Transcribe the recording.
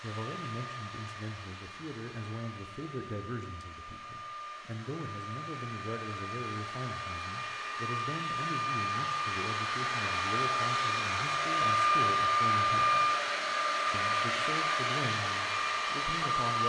We have already mentioned incidentally the theatre as one of the favorite diversions of the people, and though it has never been regarded as a very refined amusement, it has been and is due much to the education of the lower classes in the history and spirit of foreign countries, which serves to blend opening upon